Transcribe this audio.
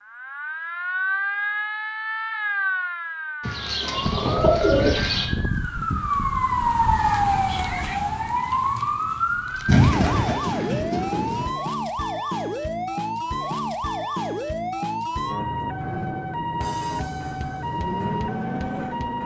(no speech)